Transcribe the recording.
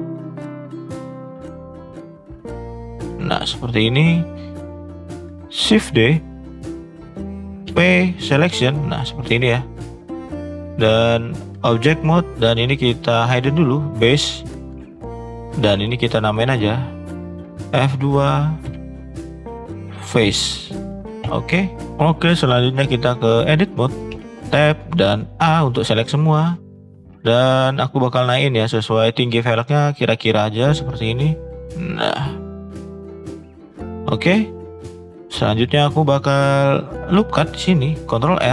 Nah, seperti ini. Shift D, P selection. Nah, seperti ini ya. Dan object mode, dan ini kita hide dulu, base. Dan ini kita namain aja F2 face. Oke, selanjutnya kita ke edit mode, tab dan A untuk select semua. Dan aku bakal naikin ya sesuai tinggi velgnya, kira-kira aja seperti ini. Nah, oke. Selanjutnya aku bakal loop cut di sini, Ctrl R.